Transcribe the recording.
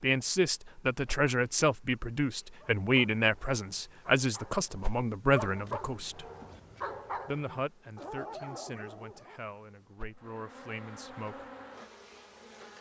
They insist that the treasure itself be produced and weighed in their presence, as is the custom among the Brethren of the Coast." Then the hut and 13 sinners went to hell in a great roar of flame and smoke.